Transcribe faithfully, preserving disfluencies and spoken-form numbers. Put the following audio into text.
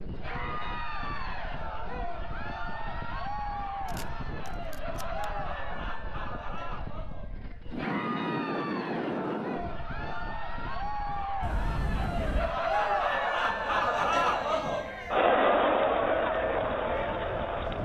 (no speech)